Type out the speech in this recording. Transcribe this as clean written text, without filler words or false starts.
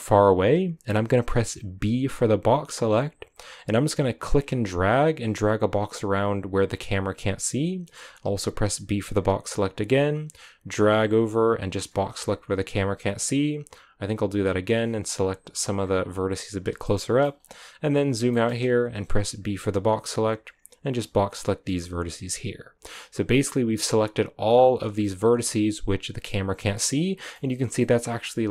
far away, and I'm going to press B for the box select, and I'm just going to click and drag a box around where the camera can't see. Also press B for the box select again, drag over and just box select where the camera can't see. I think I'll do that again and select some of the vertices a bit closer up, and then zoom out here and press B for the box select and just box select these vertices here. So basically we've selected all of these vertices which the camera can't see, and you can see that's actually